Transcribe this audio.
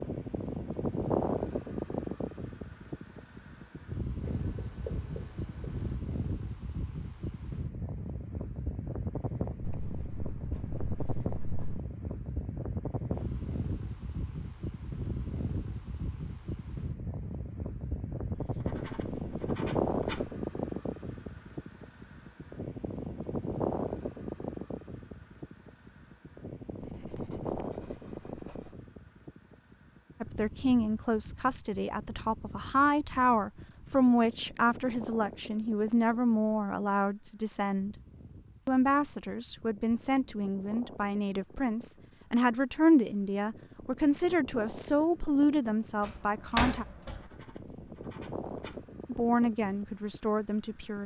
Kept their king in close custody at the top of a high tower, from which, after his election, he was never more allowed to descend. Two ambassadors, who had been sent to England by a native prince, and had returned to India, were considered to have so polluted themselves by contact, born again could restore them to purity.